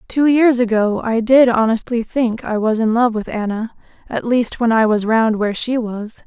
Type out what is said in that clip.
2 years ago, I did honestly think I was in love with Anna, at least when I was round where she was.